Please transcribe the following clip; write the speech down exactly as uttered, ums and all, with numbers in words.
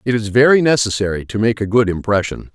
It is very necessary to make a good impression.